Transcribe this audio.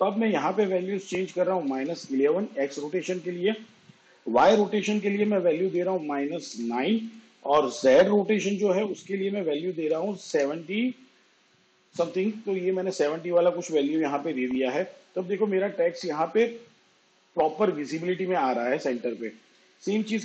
तो अब मैं यहाँ पे वैल्यूज चेंज कर रहा हूँ -11 एक्स रोटेशन के लिए, वाई रोटेशन के लिए मैं वैल्यू दे रहा हूँ -9 और जेड रोटेशन जो है उसके लिए मैं वैल्यू दे रहा हूँ 70 समथिंग। तो ये मैंने 70 वाला कुछ वैल्यू यहाँ पे दे दिया है। तो अब देखो मेरा टेक्स्ट यहाँ पे प्रॉपर विजिबिलिटी में आ रहा है सेंटर पे। सेम चीज